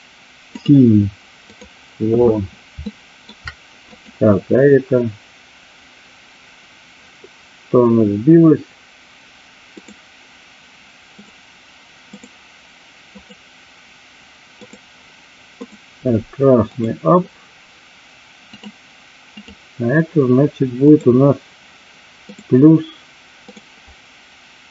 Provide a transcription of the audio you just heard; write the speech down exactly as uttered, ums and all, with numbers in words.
Хм. Во. Так, а это... Что оно сбилось? Так, красный up. А это значит будет у нас плюс